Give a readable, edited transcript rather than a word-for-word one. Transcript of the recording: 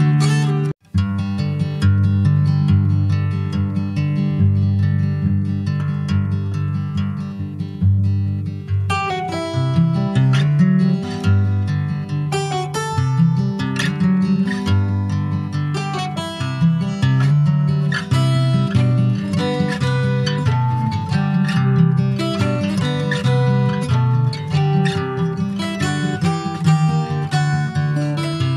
(no speech)